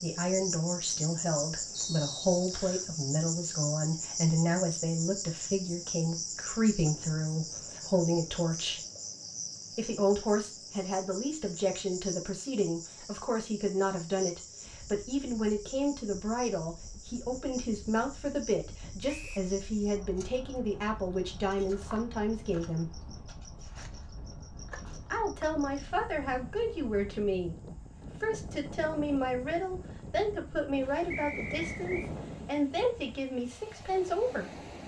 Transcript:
The iron door still held, but a whole plate of metal was gone, and now as they looked a figure came creeping through, holding a torch. If the old horse had had the least objection to the proceeding, of course he could not have done it, but even when it came to the bridle, he opened his mouth for the bit, just as if he had been taking the apple which Diamond sometimes gave him. "I'll tell my father how good you were to me. First to tell me my riddle, then to put me right about the distance, and then to give me 6 pence over.